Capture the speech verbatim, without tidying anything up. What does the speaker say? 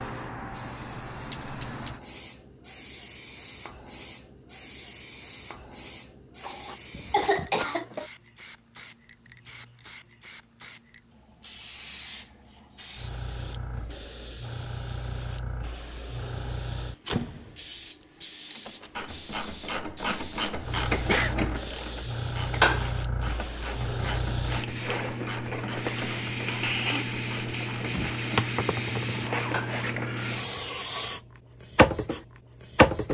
(no speech)